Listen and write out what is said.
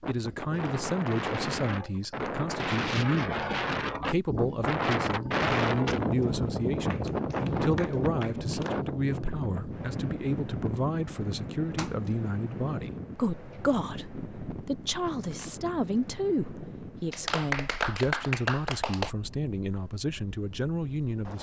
It is a kind of assemblage of societies that constitute a new one, capable of increasing by means of new associations, till they arrive to such a degree of power as to be able to provide for the security of the united body. Good God! The child is starving too, he exclaimed. Suggestions of Montesquieu from standing in opposition to a general union of the